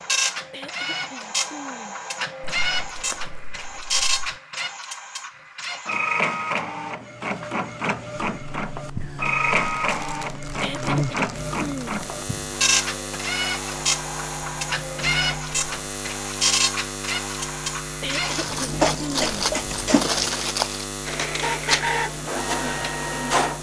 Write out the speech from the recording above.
(no speech)